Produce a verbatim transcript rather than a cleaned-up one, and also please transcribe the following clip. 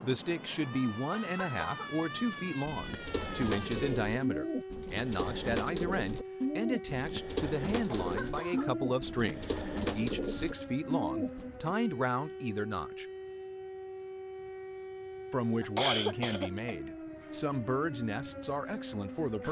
The stick should be one and a half or two feet long, two inches in diameter, and notched at either end and attached to the hand line by a couple of strings, each six feet long, tied round either notch, from which wadding can be made. Some birds' nests are excellent for the purpose.